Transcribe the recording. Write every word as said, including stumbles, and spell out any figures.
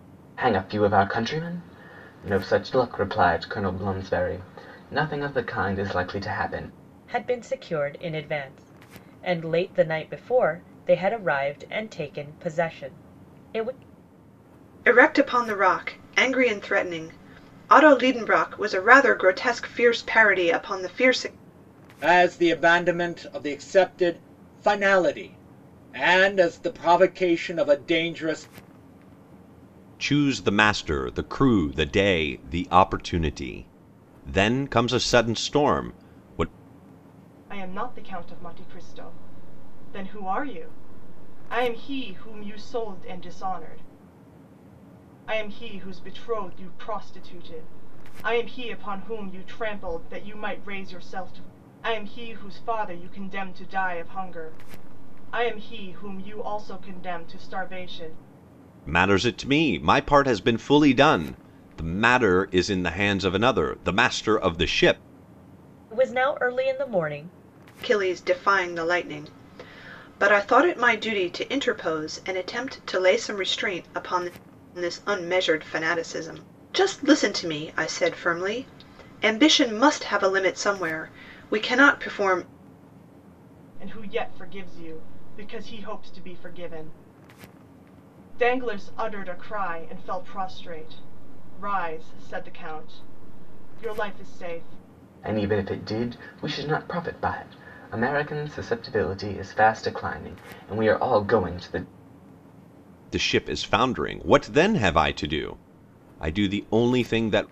"Hang a few of our countrymen? No such luck," replied Colonel Blomsberry. "Nothing of the kind is likely to happen," had been secured in advance, and late the night before they had arrived and taken possession. It was erect upon the rock, angry and threatening. Otto Liedenbrock was a rather grotesque fierce parody upon the fierce as the abandonment of the accepted finality, and as the provocation of a dangerous choose the master, the crew, the day, the opportunity. Then comes a sudden storm. What? "I am not the Count of Monte Cristo." "Then who are you?" "I am he whom you sold and dishonored. I am he whose betrothed you prostituted. I am he upon whom you trampled that you might raise yourself to. I am he whose father you condemned to die of hunger. I am he whom you also condemned to starvation." "Matters it to me? My part has been fully done. The matter is in the hands of another, the master of the ship." It was now early in the morning, Achilles defying the lightning. "But I thought it my duty to interpose and attempt to lay some restraint upon this unmeasured fanaticism. 'Just listen to me,' I said firmly. 'Ambition must have a limit somewhere. We cannot perform—' "And who yet forgives you, because he hopes to be forgiven." Danglars uttered a cry and fell prostrate. "Rise," said the Count. "Your life is safe." "And even if it did, we should not profit by it. American susceptibility is fast declining, and we are all going to the—" "The ship is foundering. What then have I to do? I do the only thing that—"